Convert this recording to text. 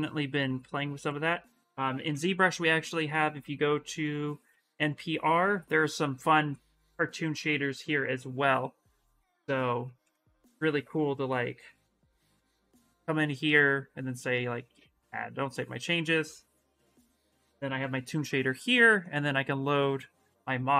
definitely been playing with some of that. In ZBrush, we actually have, if you go to NPR, there are some fun cartoon shaders here as well. So really cool to like come in here and then say like, don't save my changes. Then I have my toon shader here, and then I can load my model.